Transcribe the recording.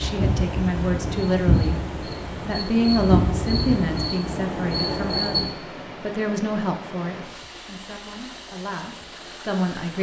She had taken my words too literally, that being alone simply meant being separated from her. But there was no help for it, and someone, alas, someone I